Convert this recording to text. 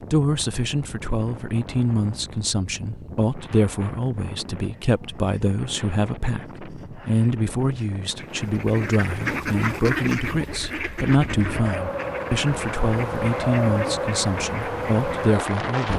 Store sufficient for 12 or 18 months' consumption ought therefore always to be kept by those who have a pack, and before used should be well dried and broken into grits, but not too fine. Sufficient for 12 or 18 months' consumption ought therefore always